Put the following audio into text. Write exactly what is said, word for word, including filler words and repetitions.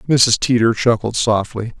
Missus Teeter chuckled softly.